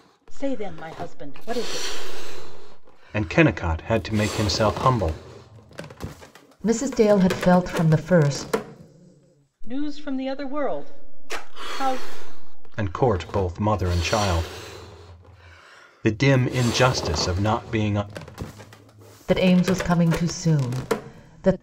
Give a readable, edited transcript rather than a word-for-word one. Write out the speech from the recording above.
Say then, my husband, what is it? And Kennicott had to make himself humble. Mrs. Dale had felt from the first. News from the other world. How? And court both mother and child. The dim injustice of not being up. That Ames was coming too soon.